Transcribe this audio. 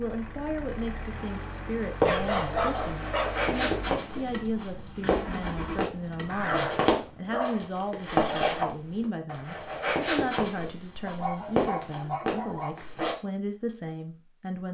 will inquire what makes the same spirit man or person, we must fix the ideas of spirit, man, or person in our mind, and having resolved with ourselves what we mean by them, it will not be hard to determine in either of them what we like, when it is the same, and when